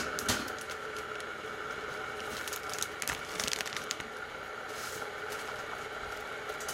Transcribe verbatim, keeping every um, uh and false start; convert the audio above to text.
(no speech)